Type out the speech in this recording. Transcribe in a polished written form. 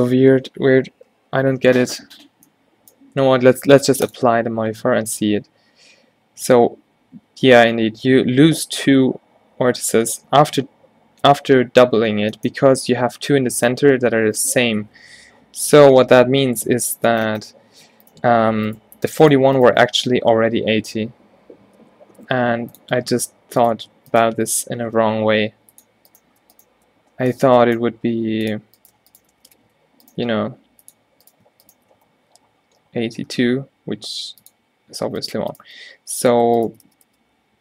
Weird. I don't get it. You know what? Let's just apply the modifier and see it. So yeah, indeed, you lose 2 vertices after doubling it because you have 2 in the center that are the same. So what that means is that the 41 were actually already 80, and I just thought about this in a wrong way. I thought it would be, you know, 82, which is obviously wrong. So